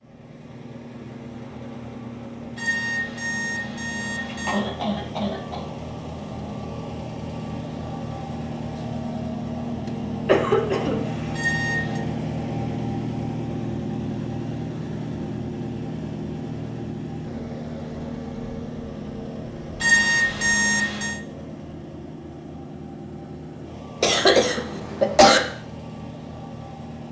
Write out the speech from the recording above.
(no speech)